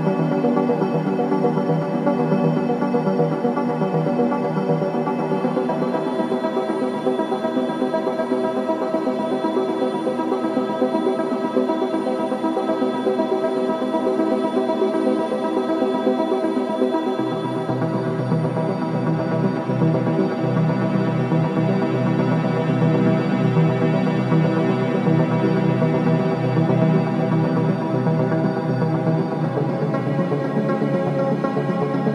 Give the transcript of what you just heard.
(no speech)